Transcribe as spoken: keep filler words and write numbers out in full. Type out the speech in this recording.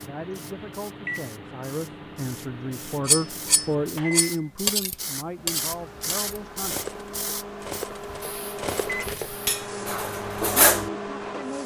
That is difficult to say, Cyrus, answered the reporter, for any imprudence might involve terrible consequences.